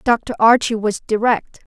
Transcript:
Dr. Archie was direct.